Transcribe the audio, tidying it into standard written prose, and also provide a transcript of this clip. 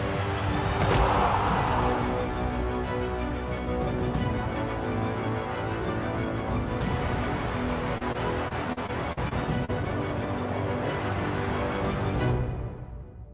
(no speech)